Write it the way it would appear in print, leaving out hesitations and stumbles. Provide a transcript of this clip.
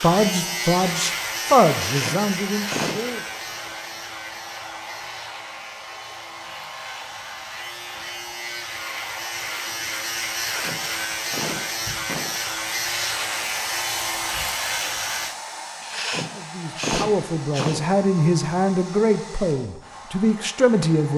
Fudge. Rızam bugün These powerful brothers had in his hand a great pole, to the extremity of